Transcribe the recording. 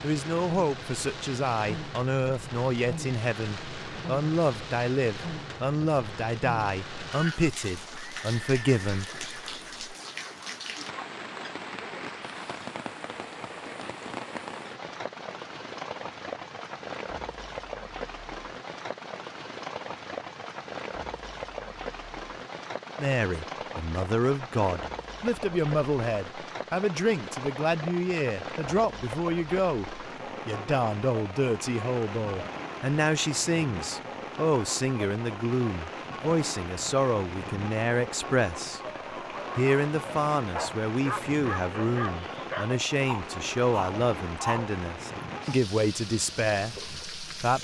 There is no hope for such as I, on earth nor yet in heaven. Unloved I live, unloved I die, unpitied, unforgiven. Mary, the Mother of God, lift up your muddled head. Have a drink to the glad new year, a drop before you go, you darned old dirty hobo. And now she sings, oh singer in the gloom, voicing a sorrow we can ne'er express. Here in the farness where we few have room, unashamed to show our love and tenderness. Give way to despair.